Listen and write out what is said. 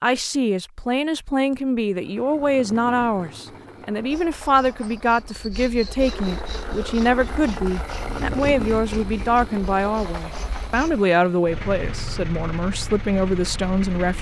I see as plain can be that your way is not ours, and that even if Father could be got to forgive your taking it, which he never could be, that way of yours would be darkened by our way. Boundedly out-of-the-way place, said Mortimer, slipping over the stones and refuse